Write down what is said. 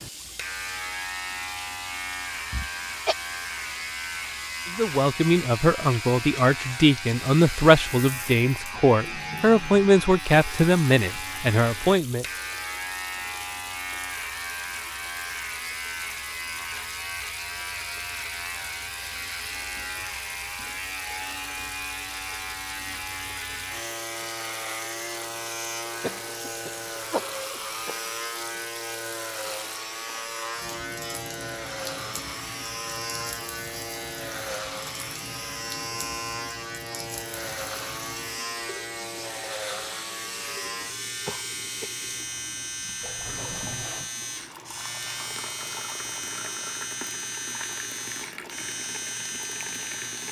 The welcoming of her uncle, the Archdeacon, on the threshold of Dane's court. Her appointments were kept to the minute, and her appointment